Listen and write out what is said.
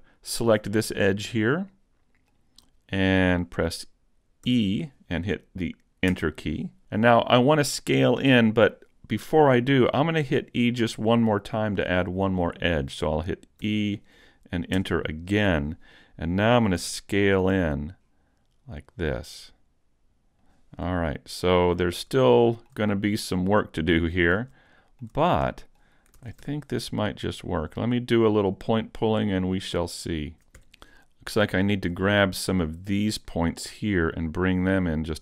select this edge here and press E and hit the Enter key. And now I want to scale in, but before I do, I'm going to hit E just one more time to add one more edge. So I'll hit E and Enter again. And now I'm going to scale in like this. All right, so there's still going to be some work to do here, but I think this might just work. Let me do a little point pulling and we shall see. Looks like I need to grab some of these points here and bring them in just